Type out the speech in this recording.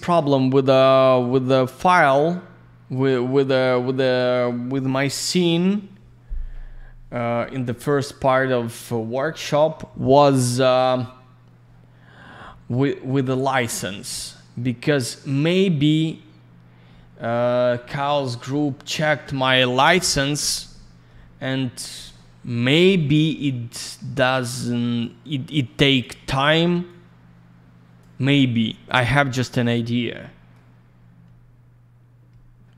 problem with the file with my scene in the first part of workshop was with the license, because maybe Chaos Group checked my license and maybe it take time. Maybe I have just an idea.